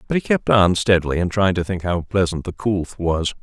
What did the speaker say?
But he kept on steadily and tried to think how pleasant the coolth was.